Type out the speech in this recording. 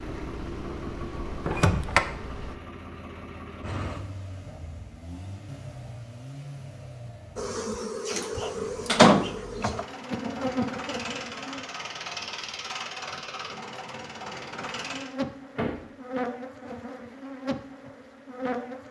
(no speech)